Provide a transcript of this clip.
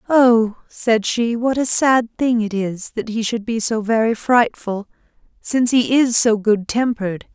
"Oh," said she, "what a sad thing it is that he should be so very frightful, since he is so good-tempered.